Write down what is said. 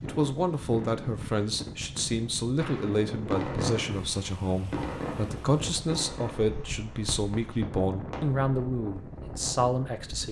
It was wonderful that her friends should seem so little elated by the possession of such a home, that the consciousness of it should be so meekly borne. Round the room in solemn ecstasy.